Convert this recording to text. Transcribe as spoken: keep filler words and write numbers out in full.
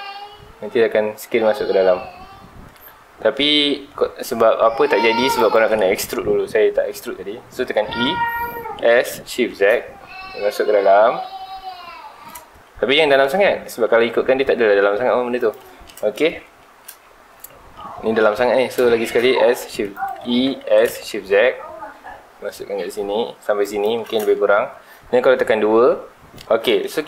Nanti akan skill masuk ke dalam. Tapi sebab apa tak jadi, sebab korang kena extrude dulu. Saya tak extrude tadi. So tekan E, S, Shift Z, masuk ke dalam. Tapi yang dalam sangat, sebab kalau ikutkan dia tak adalah dalam sangat oh, benda tu. Okay, ni dalam sangat ni. So lagi sekali S, Shift E, S, Shift Z, masukkan kat sini. Sampai sini mungkin lebih kurang. Ni kalau tekan dua. Okay, so